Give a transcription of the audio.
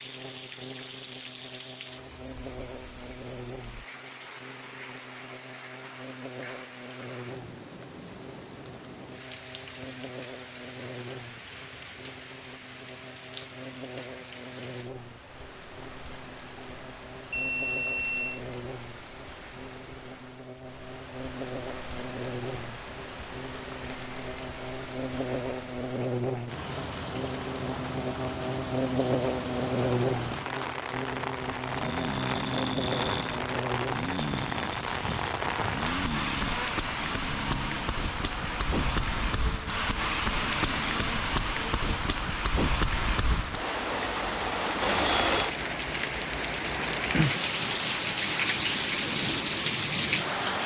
(no speech)